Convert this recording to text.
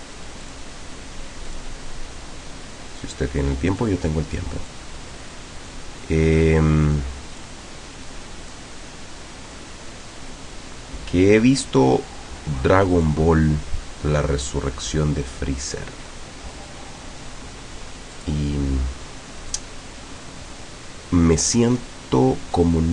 Si usted tiene el tiempo, yo tengo el tiempo. Que he visto Dragon Ball, la resurrección de Freezer. Y me siento como